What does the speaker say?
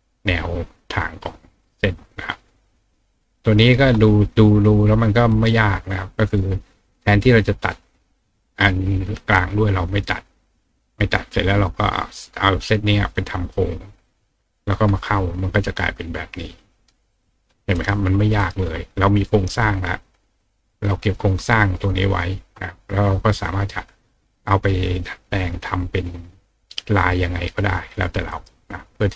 แนวทางของเส้นนะครับตัวนี้ก็ดูแล้วมันก็ไม่ยากนะครับก็คือแทนที่เราจะตัดอันกลางด้วยเราไม่ตัดเสร็จแล้วเราก็เอาเส้นนี้ไปทำโค้งแล้วก็มาเข้ามันก็จะกลายเป็นแบบนี้เห็นไหมครับมันไม่ยากเลยเรามีโครงสร้างแล้วเราเก็บโครงสร้างตัวนี้ไว้นะแล้วเราก็สามารถจะเอาไปดัดแปลงทำเป็นลายยังไงก็ได้แล้วแต่เรานะเพื่อ